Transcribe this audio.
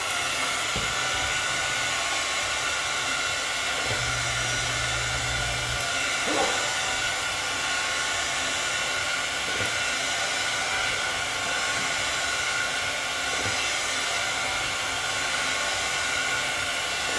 (no speech)